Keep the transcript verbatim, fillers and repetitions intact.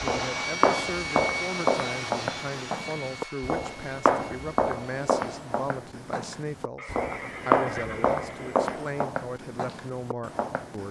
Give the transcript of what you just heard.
that ever served in former times as a kind of funnel through which passed eruptive masses vomited by Snaefell, I was at a loss to explain how it had left no mark.